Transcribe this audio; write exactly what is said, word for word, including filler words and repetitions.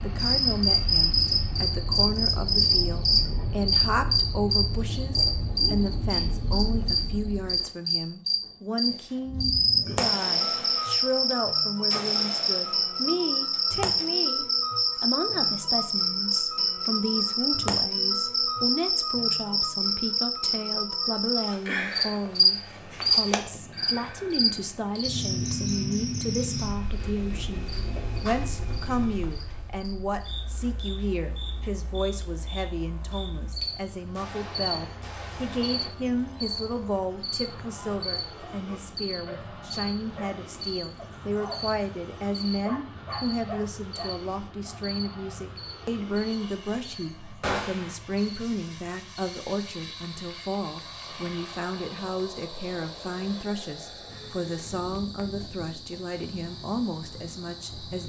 The Cardinal met him at the corner of the field, and hopped over bushes and the fence only a few yards from him. One keen cry shrilled out from where the women stood. "Me! Take me!" Among other specimens from these waterways, Ornette brought up some peacock-tailed Flabellarian coral polyps flattened into stylish shapes and unique to this part of the ocean. "Whence come you, and what seek you here?" His voice was heavy and toneless as a muffled bell. He gave him his little bow tipped with silver, and his spear with shining head of steel. They were quieted as men who have listened to a lofty strain of music, stayed burning the brush heap from the spring pruning back of the orchard until fall, when he found it housed a pair of fine thrushes, for the song of the thrush delighted him almost as much as